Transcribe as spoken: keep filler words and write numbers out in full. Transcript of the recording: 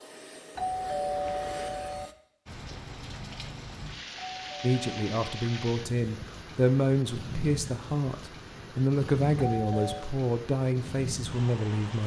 Immediately after being brought in, their moans would pierce the heart, and the look of agony on those poor, dying faces will never leave my